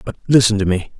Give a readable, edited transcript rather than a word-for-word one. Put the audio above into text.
But listen to me.